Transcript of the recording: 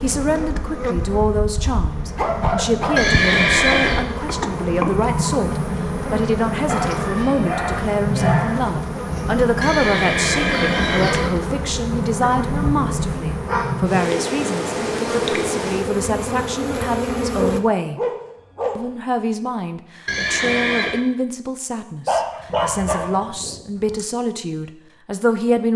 He surrendered quickly to all those charms, and she appeared to him so unquestionably of the right sort that he did not hesitate for a moment to declare himself in love. Under the cover of that secret poetical fiction, he desired her masterfully, for various reasons, but principally for the satisfaction of having his own way. In Hervey's mind, a trail of invincible sadness, a sense of loss and bitter solitude, as though he had been